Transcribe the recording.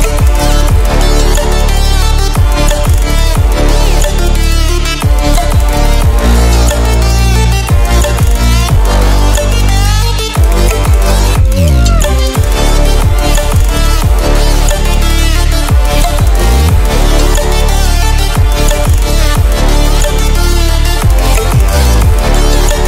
(no speech)